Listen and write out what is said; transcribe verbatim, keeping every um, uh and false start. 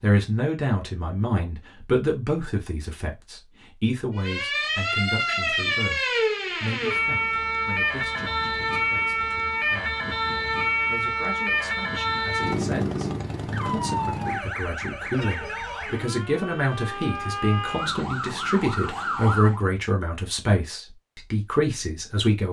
There is no doubt in my mind but that both of these effects, ether waves and conduction through Earth, may be felt when a discharge takes place between clouds. There is a gradual expansion as it ascends, and consequently a gradual cooling, because a given amount of heat is being constantly distributed over a greater amount of space. It decreases as we go